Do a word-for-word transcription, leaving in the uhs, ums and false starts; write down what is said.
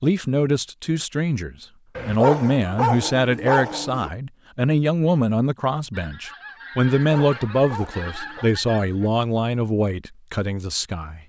Leif noticed two strangers, an old man who sat at Eric's side and a young woman on the crossbench. When the men looked above the cliffs, they saw a long line of white cutting the sky.